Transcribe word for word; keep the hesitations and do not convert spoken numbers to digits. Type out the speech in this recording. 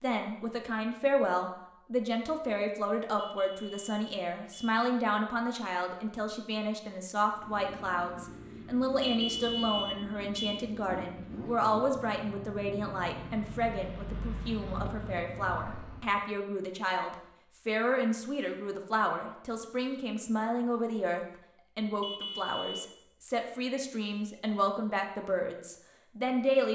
Then, with a kind farewell, the gentle fairy floated upward through the sunny air, smiling down upon the child until she vanished in the soft white clouds, and little Annie stood alone in her enchanted garden, where all was brightened with the radiant light, and fragrant with the perfume of her fairy flower. Happier grew the child, fairer and sweeter grew the flower, till spring came smiling over the earth, and woke the flowers, set free the streams, and welcomed back the birds. Then daily